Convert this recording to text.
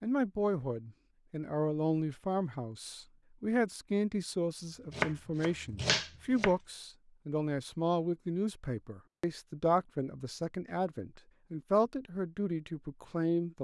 In my boyhood, in our lonely farmhouse, we had scanty sources of information, few books, and only a small weekly newspaper. Faced the doctrine of the Second Advent and felt it her duty to proclaim the